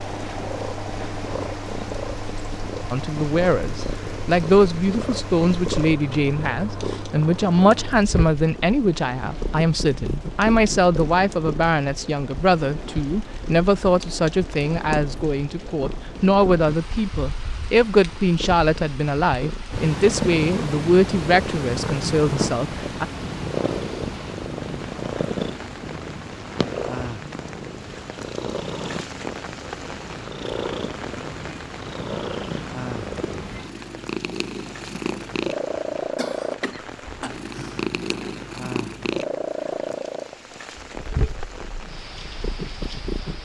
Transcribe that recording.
onto the wearers, like those beautiful stones which Lady Jane has, and which are much handsomer than any which I have, I am certain. I myself, the wife of a baronet's younger brother, too, never thought of such a thing as going to court, nor with other people. If good Queen Charlotte had been alive, in this way the worthy rectoress concealed herself.